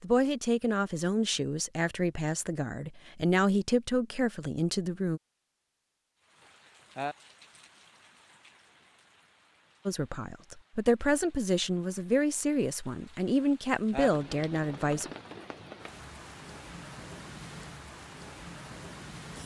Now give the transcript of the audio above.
The boy had taken off his own shoes after he passed the guard, and now he tiptoed carefully into the room. Clothes were piled, but their present position was a very serious one, and even Captain Bill dared not advise